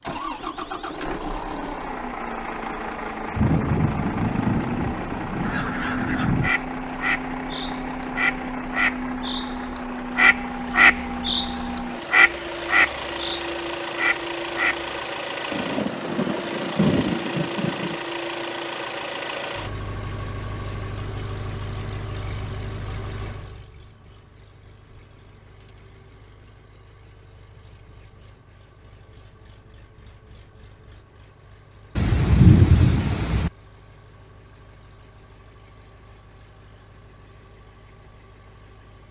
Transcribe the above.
(no speech)